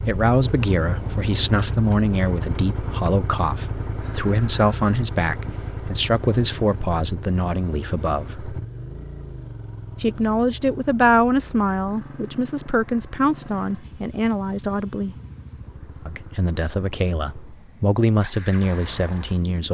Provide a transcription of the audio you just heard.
It roused Bagheera, for he snuffed the morning air with a deep, hollow cough, threw himself on his back, and struck with his forepaws at the nodding leaf above. She acknowledged it with a bow and a smile, which Mrs. Perkins pounced on and analyzed audibly. In the death of Akela, Mowgli must have been nearly 17 years old.